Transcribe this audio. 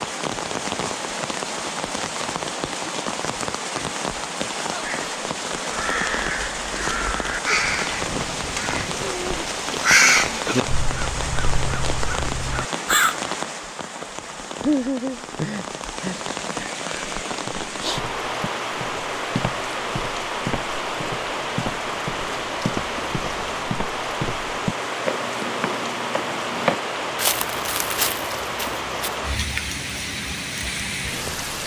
(no speech)